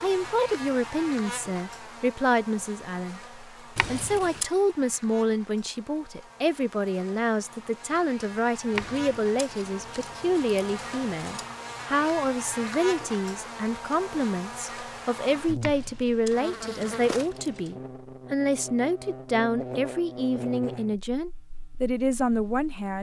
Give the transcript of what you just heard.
"I invited your opinion, sir," replied Mrs. Allen. "And so I told Miss Morland when she bought it. Everybody allows that the talent of writing agreeable letters is peculiarly female. How are the civilities and compliments of every day to be related as they ought to be, unless noted down every evening in a journal?" That it is on the one hand